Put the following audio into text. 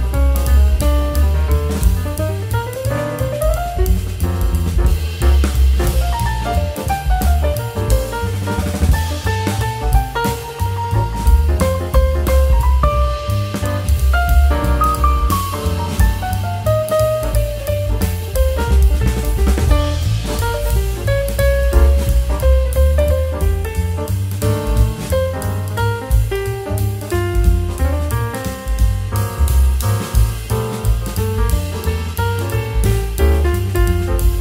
(no speech)